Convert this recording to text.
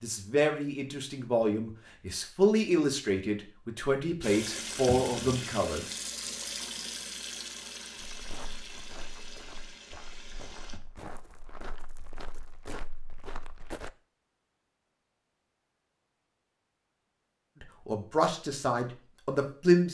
This very interesting volume is fully illustrated with 20 plates, 4 of them colored. Or brushed aside on the flimsy